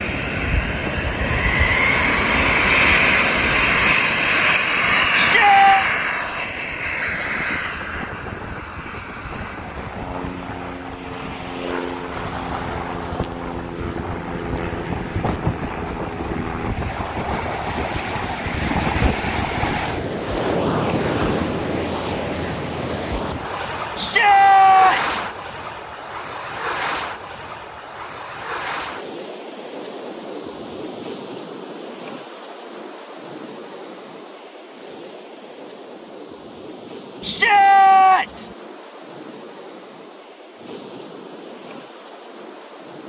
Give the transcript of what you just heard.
Shit!